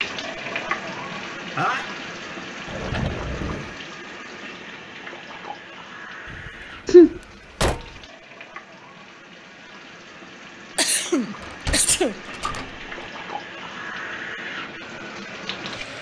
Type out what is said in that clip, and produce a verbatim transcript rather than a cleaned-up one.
Ah!